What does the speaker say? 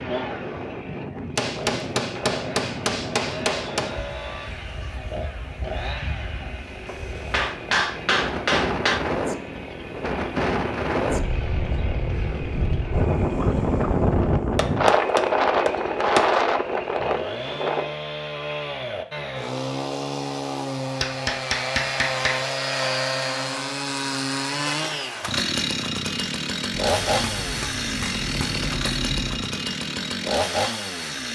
(no speech)